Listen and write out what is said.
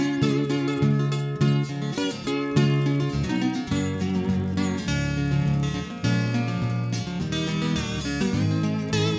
(no speech)